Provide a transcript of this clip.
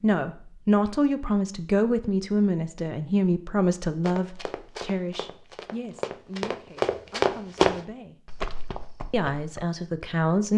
No, not till you promise to go with me to a minister and hear me promise to love, cherish. Yes, in your case, I promise to obey. The eyes out of the cows and